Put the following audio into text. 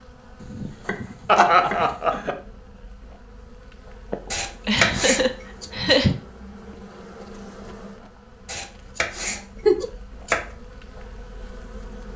(no speech)